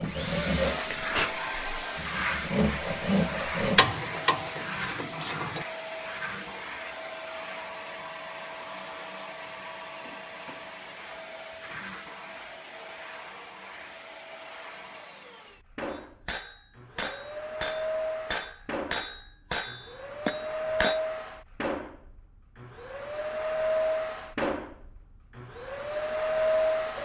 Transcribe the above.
(no speech)